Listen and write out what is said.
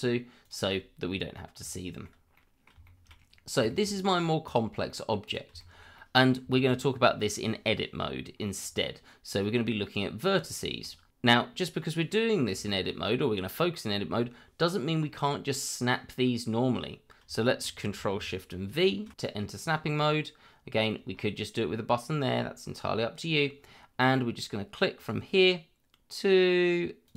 to, so that we don't have to see them. So this is my more complex object, and we're going to talk about this in edit mode instead. So we're going to be looking at vertices. Now, just because we're doing this in edit mode, or we're going to focus in edit mode, doesn't mean we can't just snap these normally. So let's Control Shift and V to enter snapping mode. Again, we could just do it with a button there, that's entirely up to you. And we're just going to click from here to